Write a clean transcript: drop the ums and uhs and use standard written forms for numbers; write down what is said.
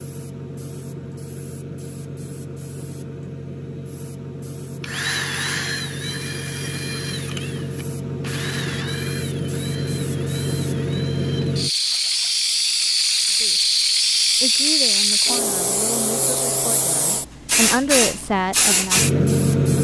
It grew there in the corner of a little nuclear courtyard, and under it sat, of an afternoon,